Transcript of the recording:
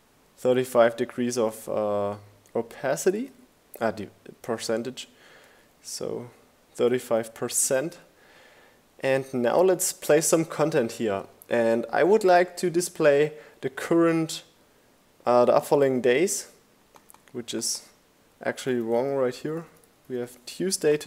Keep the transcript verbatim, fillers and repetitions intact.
thirty-five degrees of uh, opacity, ah, the percentage, so thirty-five percent. And now let's place some content here. And I would like to display the current, uh, the upfollowing days, which is actually wrong right here. We have Tuesday